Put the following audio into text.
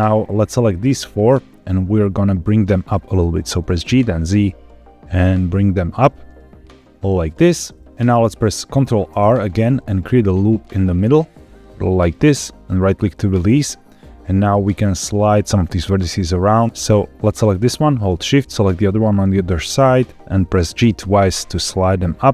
Now let's select these 4 and we're gonna bring them up a little bit. So press G, then Z, and bring them up like this. And now let's press Ctrl R again and create a loop in the middle like this, and right click to release. And now we can slide some of these vertices around. So let's select this one, hold Shift, select the other one on the other side, and press G twice to slide them up.